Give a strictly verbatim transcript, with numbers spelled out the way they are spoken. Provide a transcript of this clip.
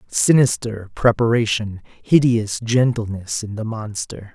Sinister preparation, hideous gentleness in the monster.